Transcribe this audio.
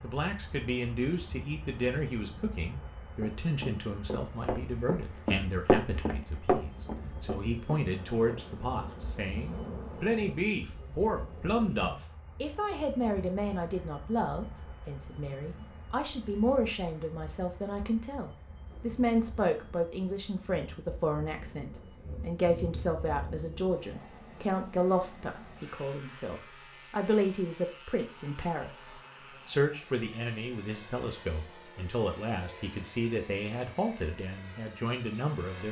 The blacks could be induced to eat the dinner he was cooking, their attention to himself might be diverted, and their appetites appeased. So he pointed towards the pots, saying, "Plenty beef, pork, plum duff." "If I had married a man I did not love," answered Mary, "I should be more ashamed of myself than I can tell." This man spoke both English and French with a foreign accent, and gave himself out as a Georgian. Count Galofta, he called himself. I believe he was a prince in Paris. Searched for the enemy with his telescope, until at last he could see that they had halted and had joined a number of their